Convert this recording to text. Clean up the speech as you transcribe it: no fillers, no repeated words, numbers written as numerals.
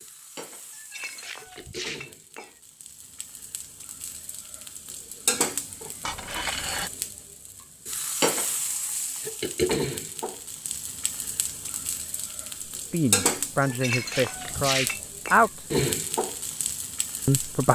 Bean, brandishing his fist, cries, "Out!" for